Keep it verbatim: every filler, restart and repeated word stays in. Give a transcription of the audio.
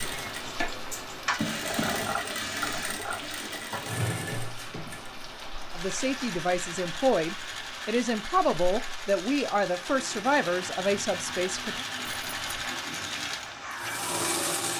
The safety devices employed, it is improbable that we are the first survivors of a subspace catastrophe.